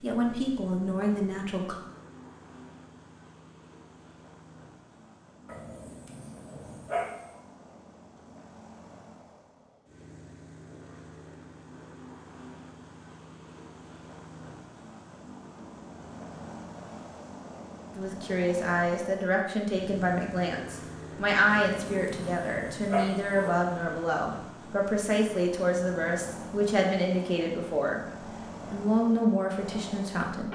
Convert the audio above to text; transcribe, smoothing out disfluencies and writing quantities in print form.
Yet when people, ignoring the natural with curious eyes, the direction taken by my glance, my eye and spirit together, turned neither above nor below, but precisely towards the verse which had been indicated before. And long no more for Tishna's fountain.